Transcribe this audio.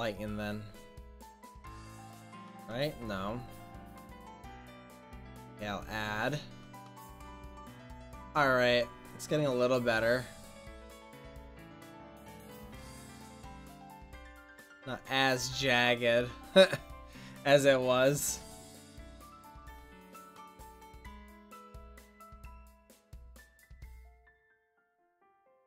lightning then. Right? No. Okay, I'll add. Alright, it's getting a little better. Not as jagged as it was.